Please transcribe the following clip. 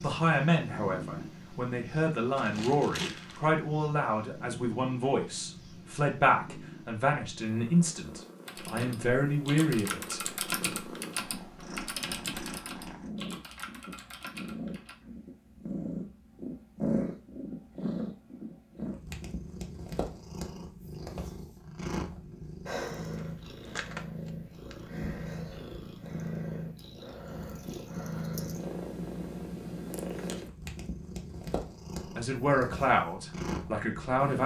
The higher men, however, when they heard the lion roaring, cried all aloud as with one voice, fled back, and vanished in an instant. I am verily weary of it. As it were a cloud, like a cloud of